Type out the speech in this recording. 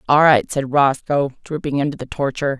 "All right," said Roscoe, drooping under the torture.